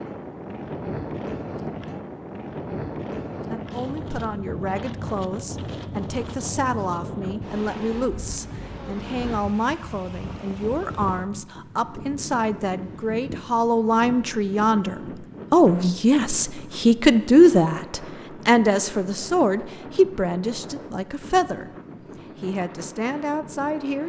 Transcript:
And only put on your ragged clothes, and take the saddle off me, and let me loose, and hang all my clothing and your arms up inside that great hollow lime tree yonder. Oh, yes, he could do that. And as for the sword, he brandished it like a feather. He had to stand outside here